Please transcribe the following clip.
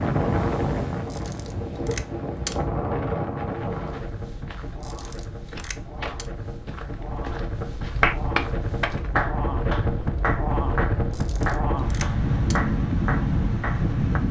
(no speech)